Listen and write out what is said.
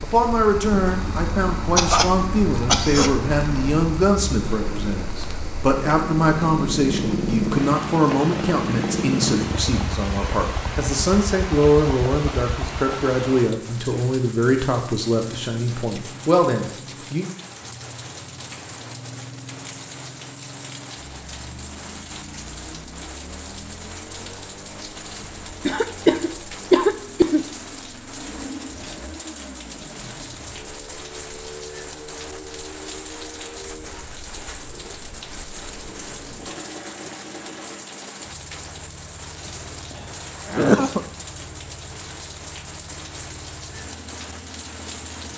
Upon my return, I found quite a strong feeling in favor of having the young gunsmith represent us. But after my conversation with you, could not for a moment countenance any such proceedings on our part. As the sun sank lower and lower and the darkness crept gradually up until only the very top was left a shining point. Well then, you...